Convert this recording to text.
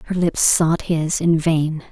Her lips sought his in vain.